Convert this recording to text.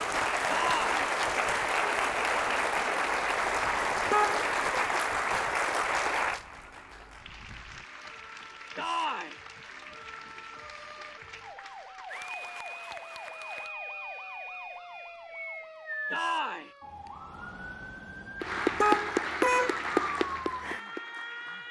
Die!